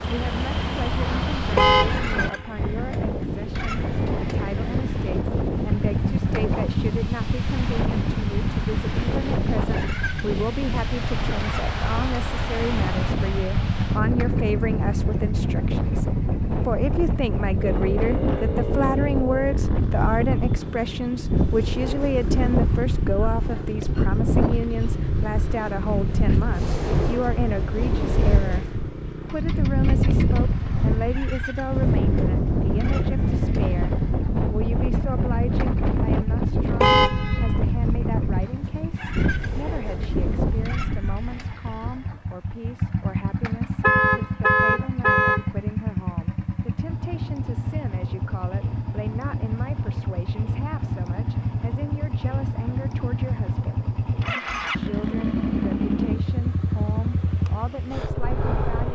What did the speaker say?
We have much pleasure in congratulating you upon your accession to the title and estates, and beg to state that should it not be convenient to you to visit England at present, we will be happy to transact all necessary matters for you, on your favouring us with instructions. For if you think, my good reader, that the flattering words, the ardent expressions, which usually attend the first go-off of these promising unions, last out a whole 10 months, you are in egregious error. He quitted the room as he spoke, and Lady Isabel remained in it, the image of despair. Will you be so obliging? I am not strong. As to hand me that writing case? Never had she experienced a moment's calm, or peace, or happiness, since the fatal night of quitting her home. The temptation to sin, as you call it, lay not in my persuasions half so much as in your jealous anger toward your husband. Children, reputation, home, all that makes life of value